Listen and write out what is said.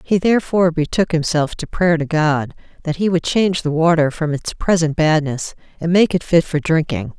He therefore betook himself to prayer to God, that he would change the water from its present badness, and make it fit for drinking.